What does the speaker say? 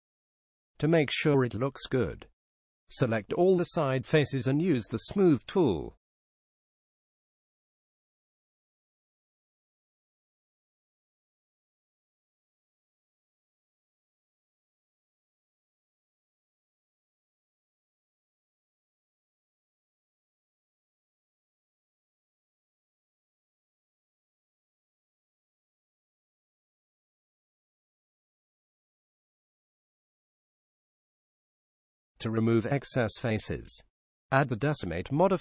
To make sure it looks good, select all the side faces and use the Smooth tool. To remove excess faces, add the Decimate modifier.